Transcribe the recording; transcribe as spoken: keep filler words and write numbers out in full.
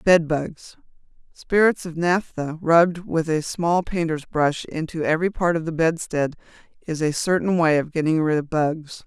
Bedbugs. Spirits of naphtha rubbed with a small painter's brush into every part of the bedstead is a certain way of getting rid of bugs.